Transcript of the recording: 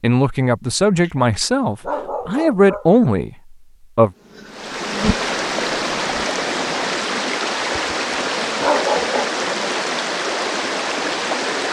In looking up the subject myself, I have read only of